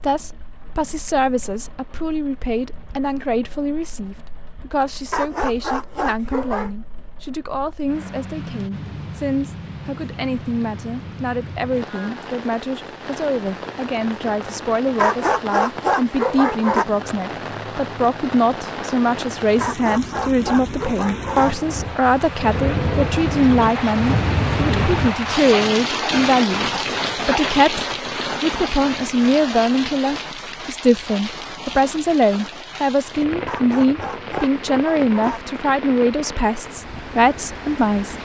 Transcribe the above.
Thus pussy's services are poorly repaid and ungratefully received, because she is so patient and uncomplaining. She took all things as they came, since how could anything matter now that everything that mattered was over? Again he tried to spoil the work as a fly, and bit deeply into Brok's neck, but Brok would not so much as raise his hand to rid him of the pain. Horses or other cattle were treated in like manner they would quickly deteriorate in value, but the cat, looked upon as a mere vermin killer, is different. Her presence alone, however skinny and lean, being generally enough to frighten away those pests, rats and mice.